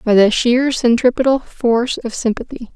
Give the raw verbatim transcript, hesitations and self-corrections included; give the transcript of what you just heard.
by the sheer centripetal force of sympathy.